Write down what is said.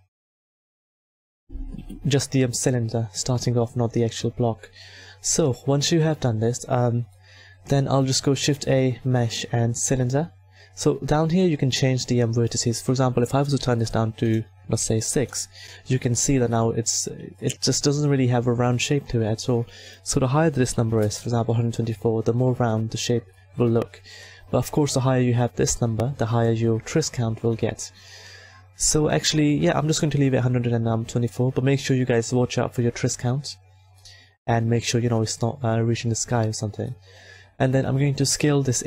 just the cylinder starting off, not the actual block. So once you have done this, then I'll just go Shift A, Mesh and Cylinder. So down here you can change the vertices. For example, if I was to turn this down to, let's say 6, you can see that now it just doesn't really have a round shape to it at all. So the higher this number is, for example 124, the more round the shape will look. But of course the higher you have this number, the higher your tris count will get. So actually, yeah, I'm just going to leave it 124, but make sure you guys watch out for your tris count and make sure, you know, it's not reaching the sky or something. And then I'm going to scale this